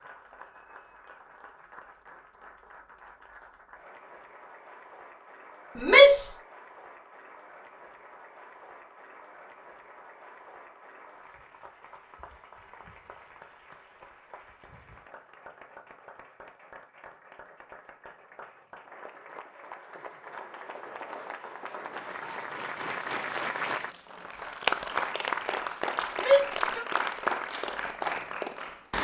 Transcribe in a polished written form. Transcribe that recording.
Miss